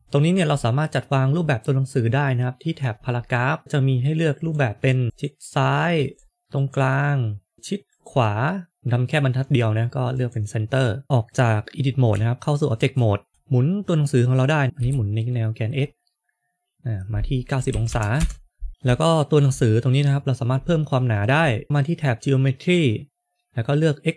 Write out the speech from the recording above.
ตรงนี้เนี่ยเราสามารถจัดวางรูปแบบตัวหนังสือได้นะครับที่แถบพารากราฟจะมีให้เลือกรูปแบบเป็นชิดซ้ายตรงกลางชิดขวาทำแค่บรรทัดเดียวนะก็เลือกเป็น Center ออกจาก Edit Mode นะครับเข้าสู่ Object Mode หมุนตัวหนังสือของเราได้อันนี้หมุนในแนวแกน X มาที่90องศาแล้วก็ตัวหนังสือตรงนี้นะครับเราสามารถเพิ่มความหนาได้มาที่แถบ Geometry แล้วก็เลือก